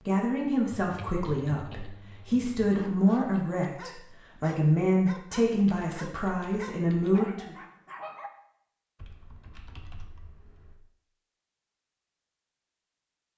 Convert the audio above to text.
Gathering himself quickly up, he stood more erect, like a man taken by surprise in a mood to...